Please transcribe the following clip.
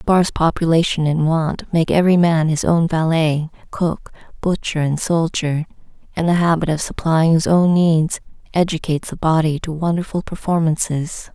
Sparse population and want make every man his own valet, cook, butcher, and soldier, and the habit of supplying his own needs educates the body to wonderful performances.